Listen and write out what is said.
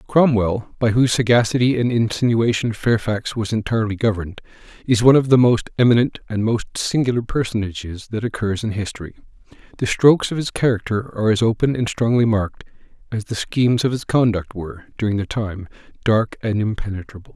Cromwell, by whose sagacity and insinuation Fairfax was entirely governed, is one of the most eminent and most singular personages that occurs in history. The strokes of his character are as open and strongly marked as the schemes of his conduct were, during the time, dark and impenetrable.